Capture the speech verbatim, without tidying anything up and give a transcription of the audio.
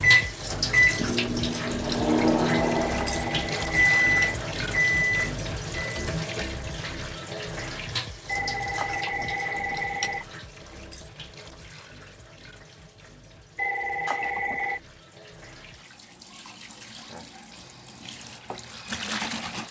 (no speech)